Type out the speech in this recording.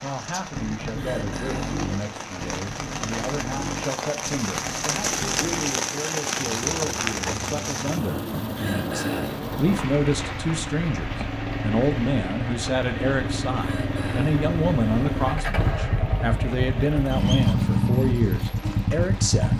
Well, half of you shall gather grapes in the next few days, and the other half shall cut timber. Perhaps it really is areas to a whirlpool and suck us under. Leif noticed two strangers, an old man who sat at Eric's side, and a young woman on the crossbench. After they had been in that land for 4 years, Eric said,